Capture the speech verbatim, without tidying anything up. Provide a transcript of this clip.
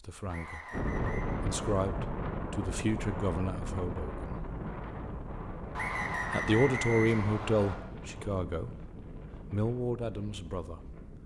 de Franke, inscribed to the future governor of Hoboken. At the Auditorium Hotel, Chicago, Millward Adams' brother,